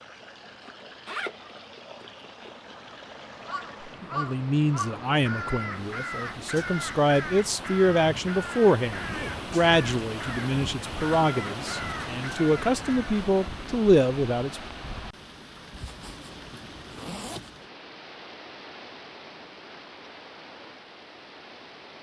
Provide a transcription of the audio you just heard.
Only means that I am acquainted with are to circumscribe its sphere of action beforehand, gradually to diminish its prerogatives, and to accustom the people to live without its